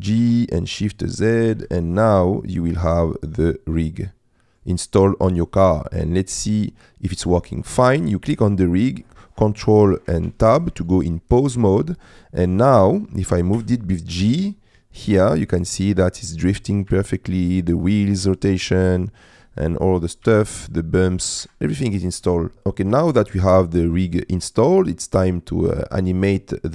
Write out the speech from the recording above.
G and Shift Z, and now you will have the rig installed on your car. And let's see if it's working fine. You click on the rig, Control and Tab to go in pause mode. And now, if I moved it with G, here you can see that it's drifting perfectly, the wheels rotation and all the stuff, the bumps, everything is installed. Okay, now that we have the rig installed, it's time to animate